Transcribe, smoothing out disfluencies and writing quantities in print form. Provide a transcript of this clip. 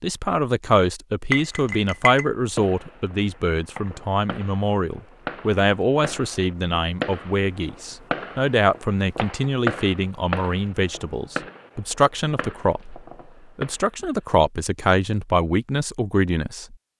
This part of the coast appears to have been a favourite resort of these birds from time immemorial, where they have always received the name of weregeese, no doubt from their continually feeding on marine vegetables. Obstruction of the crop. Obstruction of the crop is occasioned by weakness or grittiness,